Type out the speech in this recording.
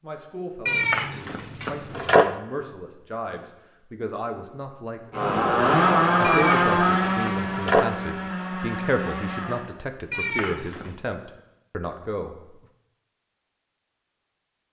My schoolfellows fight merciless jibes because I was not like them. I stayed across from the passage, being careful he should not detect it for fear of his contempt, or not go.